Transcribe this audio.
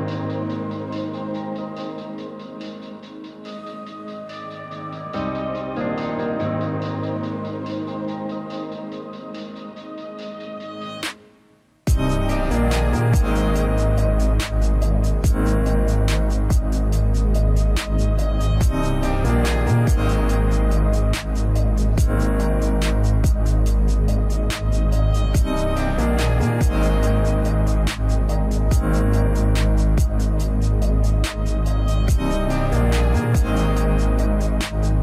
(no speech)